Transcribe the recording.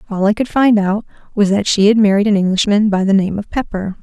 All I could find out was that she had married an Englishman by the name of Pepper.